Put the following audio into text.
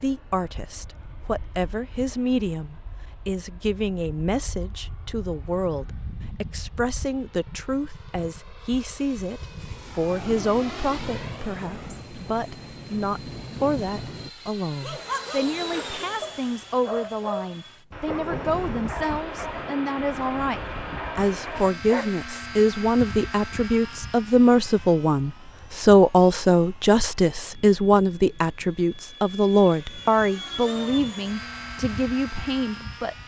The artist, whatever his medium, is giving a message to the world, expressing the truth as he sees it, for his own profit perhaps, but not for that alone. They merely pass things over the line. They never go themselves, and that is all right. As forgiveness is one of the attributes of the merciful one, so also justice is one of the attributes of the Lord. Sorry, believe me, to give you pain, but